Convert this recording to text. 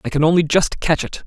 I can only just catch it.